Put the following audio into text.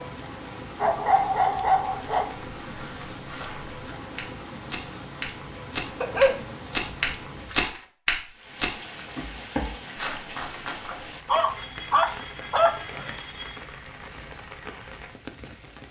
(no speech)